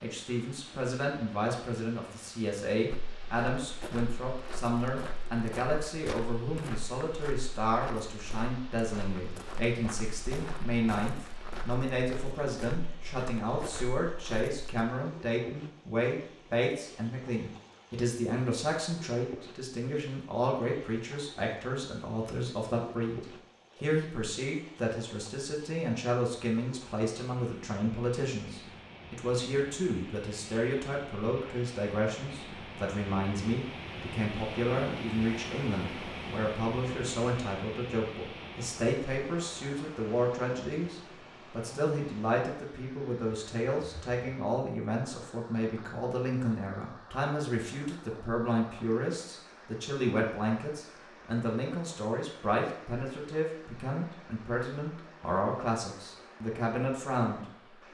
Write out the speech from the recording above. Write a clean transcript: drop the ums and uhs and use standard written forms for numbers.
H. Stevens, President and Vice President of the CSA, Adams, Winthrop, Sumner, and the galaxy over whom his solitary star was to shine dazzlingly. 1860, May 9th. Nominated for President, shutting out Seward, Chase, Cameron, Dayton, Wade, Bates, and McLean. It is the Anglo-Saxon trait distinguishing all great preachers, actors, and authors of that breed. Here he perceived that his rusticity and shallow skimmings placed him under the trained politicians. It was here, too, that his stereotype prologue to his digressions, That Reminds Me, became popular and even reached England, where a publisher so entitled a joke book. His state papers suited the war tragedies, but still he delighted the people with those tales, tagging all the events of what may be called the Lincoln era. Time has refuted the purblind purists, the chilly wet blankets, and the Lincoln stories, bright, penetrative, piquant, and pertinent, are our classics. The cabinet frowned.